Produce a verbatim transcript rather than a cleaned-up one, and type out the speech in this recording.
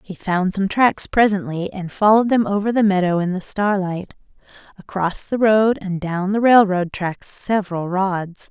He found some tracks presently and followed them over the meadow in the starlight, across the road and down the railroad tracks several rods.